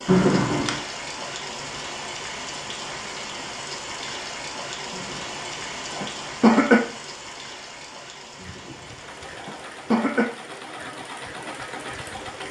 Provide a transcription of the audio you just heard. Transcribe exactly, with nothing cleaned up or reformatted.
(no speech)